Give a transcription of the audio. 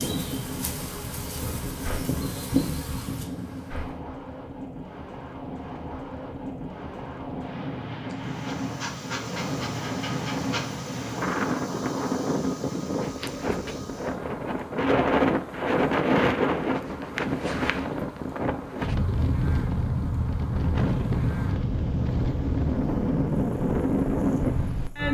(no speech)